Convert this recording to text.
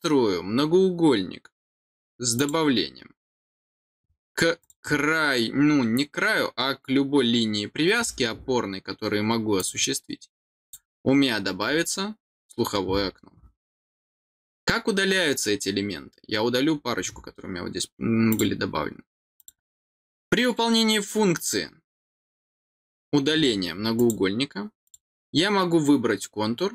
построю многоугольник с добавлением к краю, ну не к краю, а к любой линии привязки опорной, которую могу осуществить, у меня добавится слуховое окно. Как удаляются эти элементы? Я удалю парочку, которые у меня вот здесь были добавлены. При выполнении функции удаления многоугольника я могу выбрать контур